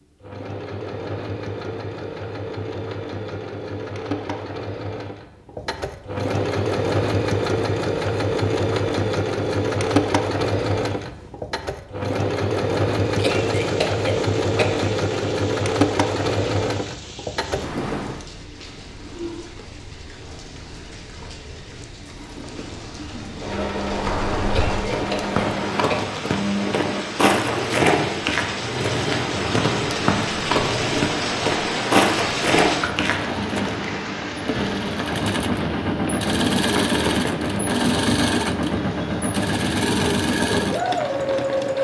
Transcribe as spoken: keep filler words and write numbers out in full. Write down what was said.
(no speech)